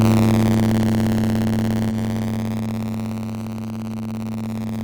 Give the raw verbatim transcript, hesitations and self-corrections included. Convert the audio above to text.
(no speech)